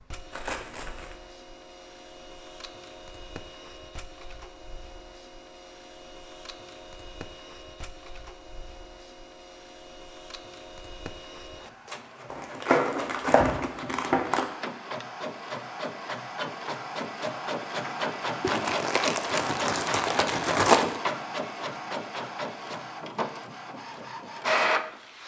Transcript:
(no speech)